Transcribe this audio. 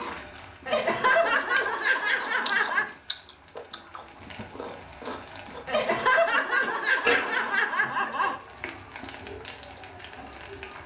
(no speech)